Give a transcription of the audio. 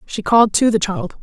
She called to the child.